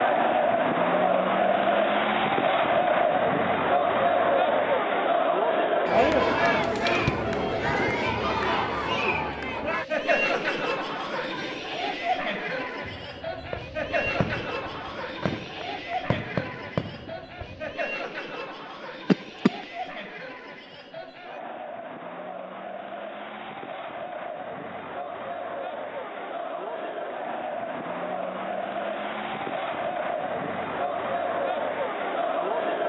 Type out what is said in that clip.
(no speech)